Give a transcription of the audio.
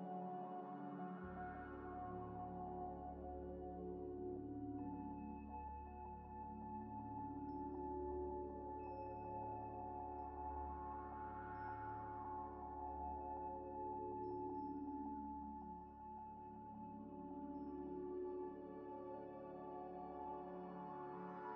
(no speech)